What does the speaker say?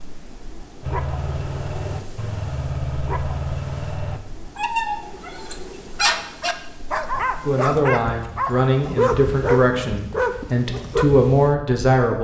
To another line running in a different direction and to a more desirable